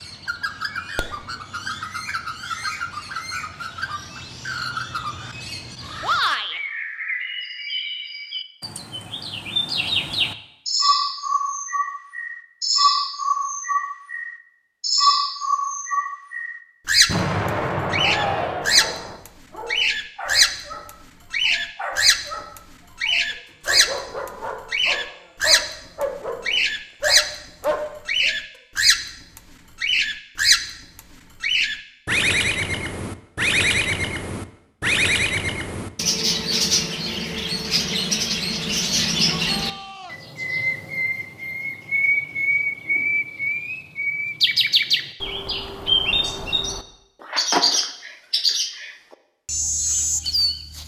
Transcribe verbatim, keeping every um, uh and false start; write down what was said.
(no speech)